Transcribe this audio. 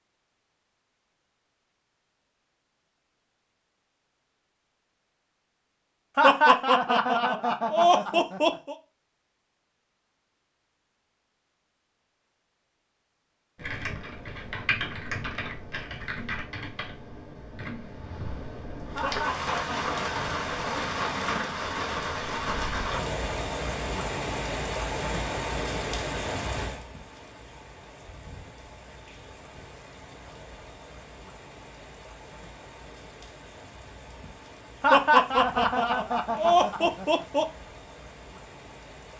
(no speech)